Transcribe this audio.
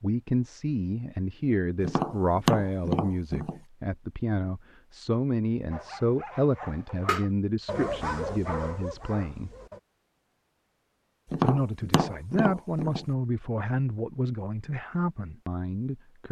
we can see and hear this Raphael of music at the piano. So many and so eloquent have been the descriptions given of his playing. In order to decide that, one must know beforehand what was going to happen. Mind